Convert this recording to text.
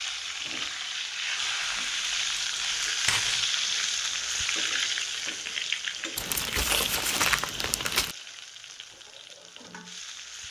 (no speech)